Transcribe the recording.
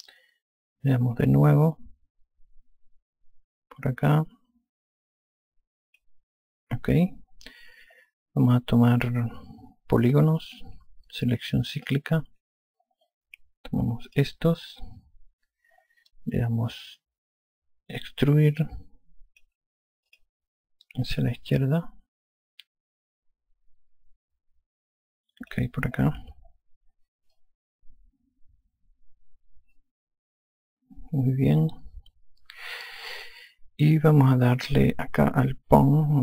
Veamos de nuevo. Por acá. Ok. Vamos a tomar polígonos. Selección cíclica. Tomamos estos. Le damos extruir hacia la izquierda. Ok, por acá. Muy bien. Y vamos a darle acá al PON